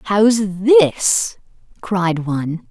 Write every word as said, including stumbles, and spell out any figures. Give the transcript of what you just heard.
"How's this?" cried one.